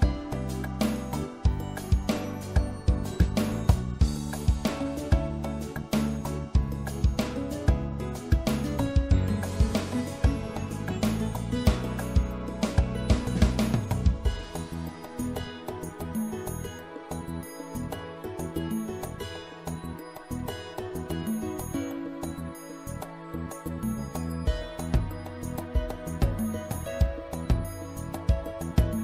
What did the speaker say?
(no speech)